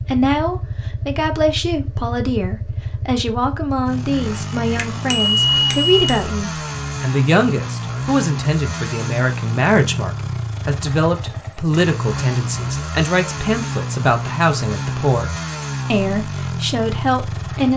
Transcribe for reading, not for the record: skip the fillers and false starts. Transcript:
And now, may God bless you, Paula dear, as you walk among these, my young friends, who read about you. And the youngest, who was intended for the American marriage market, has developed political tendencies and writes pamphlets about the housing of the poor. Air showed help in